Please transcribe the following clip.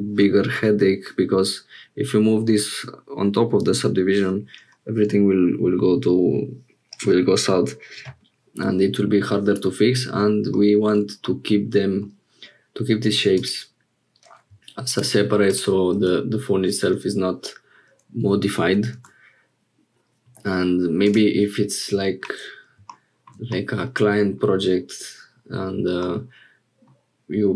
bigger headache, because if you move this on top of the subdivision, everything will go south, and it will be harder to fix. And we want to keep these shapes as a separate, so the phone itself is not modified. And maybe if it's like a client project and you